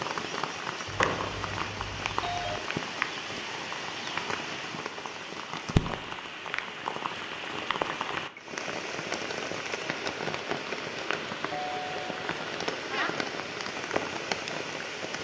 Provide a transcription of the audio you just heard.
(no speech)